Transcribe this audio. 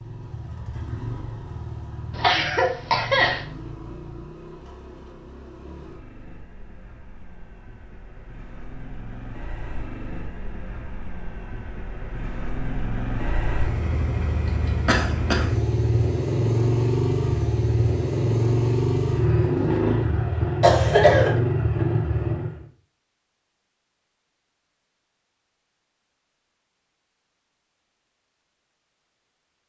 (no speech)